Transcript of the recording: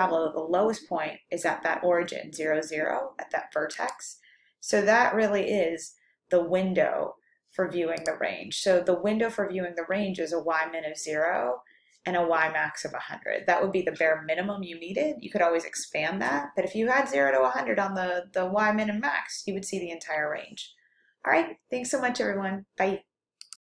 the lowest point is at that origin, 0, 0, at that vertex. So that really is the window for viewing the range. So the window for viewing the range is a y-min of 0 and a y-max of 100. That would be the bare minimum you needed. You could always expand that, but if you had 0 to 100 on the y-min and max, you would see the entire range. All right, thanks so much, everyone. Bye.